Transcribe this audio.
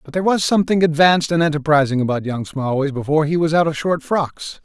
But there was something advanced and enterprising about young Smallways before he was out of short frocks.